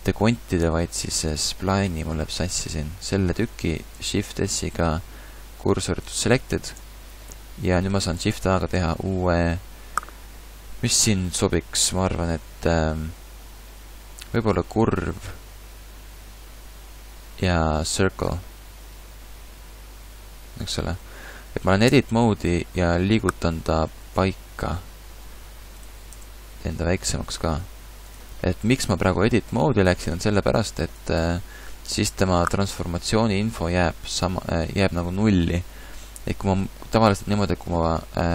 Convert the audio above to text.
kontida, vaid siis spline'i mul läheb sassi siin. Selle tüki Shift S-iga kursorit selected ja nüüd ma saan Shift A-ga teha uue, mis siin sobiks, ma arvan, et võib-olla kurv ja circle, eks ole. Et ma olen edit mode'i ja liigutan ta paika, teen ta väiksemaks ka. Et miks ma praegu edit mode'i läksin, on sellepärast, et siis tema transformatsiooni info jääb nagu nulli. Et kui ma tavaliselt niimoodi, kui ma